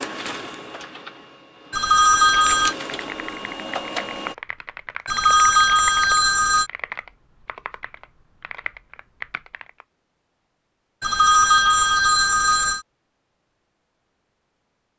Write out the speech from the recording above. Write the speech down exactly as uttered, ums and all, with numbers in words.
(no speech)